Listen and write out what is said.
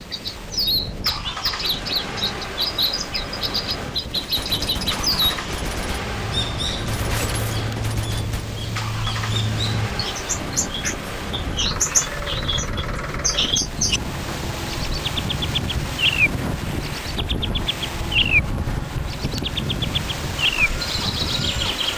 (no speech)